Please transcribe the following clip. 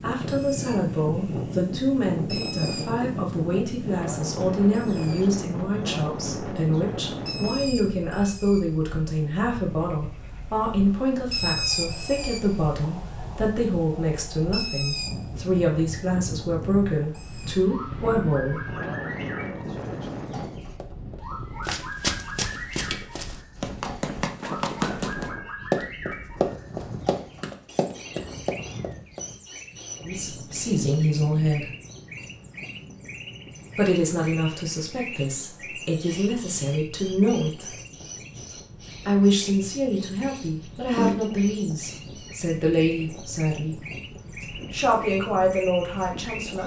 After the salad bowl, the two men picked up 5 of the weighty glasses ordinarily used in wine shops, and which, while looking as though they would contain half a bottle, are in point of fact so thick at the bottom that they hold next to nothing. 3 of these glasses were broken, 2 were whole. Seizing his own head. But it is not enough to suspect this, it is necessary to know it. "I wish sincerely to help you, but I have not the means," said the lady, sadly. sharply inquired the Lord High Chancellor.